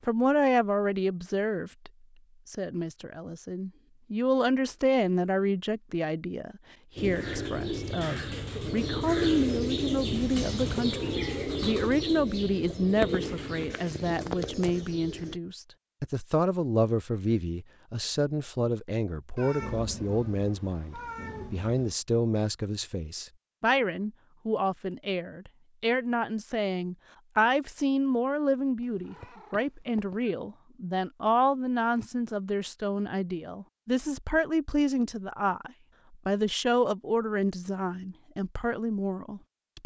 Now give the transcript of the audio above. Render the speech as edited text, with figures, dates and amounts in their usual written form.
"From what I have already observed," said Mr. Ellison, "you will understand that I reject the idea here expressed of recalling the original beauty of the country. The original beauty is never so great as that which may be introduced." At the thought of a lover for V.V. a sudden flood of anger poured across the old man's mind, behind the still mask of his face. Byron, who often erred not in saying, "I've seen more living beauty, ripe and real, than all the nonsense of their stone ideal. This is partly pleasing to the eye, by the show of order and design, and partly moral."